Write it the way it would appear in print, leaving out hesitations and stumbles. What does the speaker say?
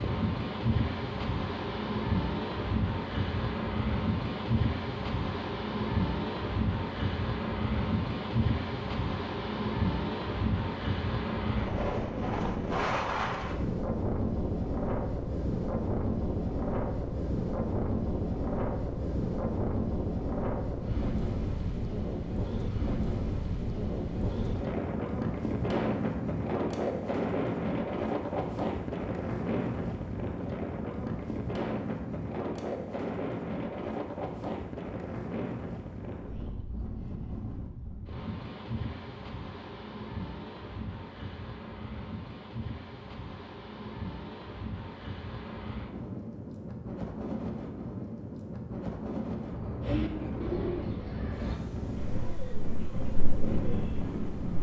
(no speech)